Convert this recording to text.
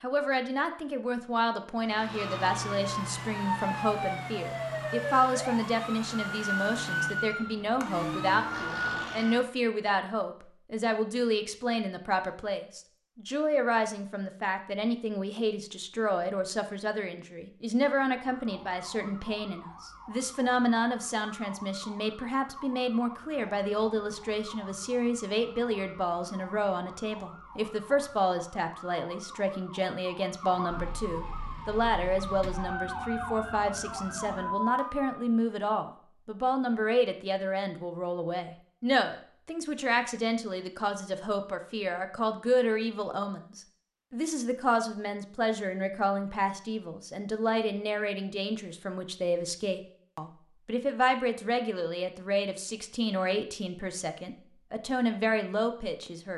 However, I do not think it worthwhile to point out here the vacillations springing from hope and fear. It follows from the definition of these emotions that there can be no hope without fear, and no fear without hope, as I will duly explain in the proper place. Joy arising from the fact that anything we hate is destroyed or suffers other injury is never unaccompanied by a certain pain in us. This phenomenon of sound transmission may perhaps be made more clear by the old illustration of a series of 8 billiard balls in a row on a table. If the first ball is tapped lightly, striking gently against ball number 2, the latter, as well as numbers 3, 4, 5, 6, and 7, will not apparently move at all, but ball number 8 at the other end will roll away. Note: things which are accidentally the causes of hope or fear are called good or evil omens. This is the cause of men's pleasure in recalling past evils, and delight in narrating dangers from which they have escaped. But if it vibrates regularly at the rate of 16 or 18 per second, a tone of very low pitch is heard.